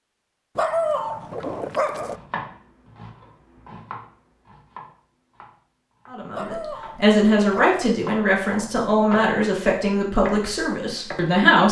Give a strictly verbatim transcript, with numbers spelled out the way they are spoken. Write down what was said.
As it has a right to do in reference to all matters affecting the public service. The House